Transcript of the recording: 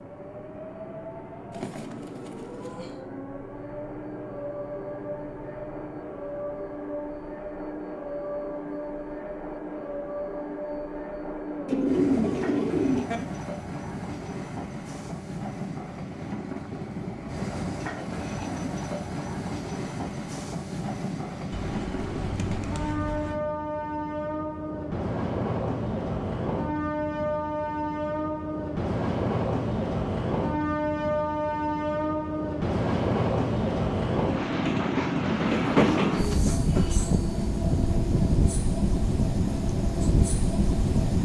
(no speech)